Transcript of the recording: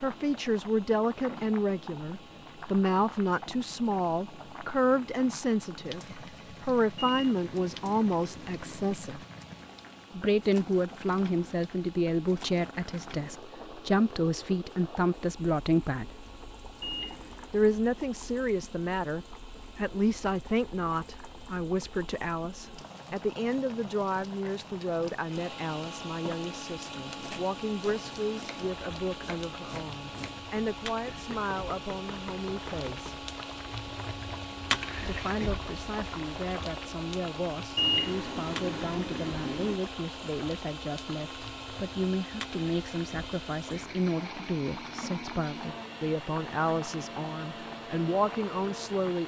Her features were delicate and regular, the mouth not too small, curved and sensitive. Her refinement was almost excessive. Brayton, who had flung himself into the elbow chair at his desk, jumped to his feet and thumped his blotting pad. "There is nothing serious the matter. At least I think not," I whispered to Alice. At the end of the drive nearest the road I met Alice, my youngest sister, walking briskly with a book under her arm, and a quiet smile upon her homely face. To find out precisely where that somewhere was, Bruce powered down to the landing which Miss Bayliss had just left. "But you may have to make some sacrifices in order to do it," said Spargo. Upon Alice's arm, and walking on slowly